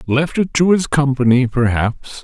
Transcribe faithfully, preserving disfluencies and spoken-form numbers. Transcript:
Left it to his company, perhaps.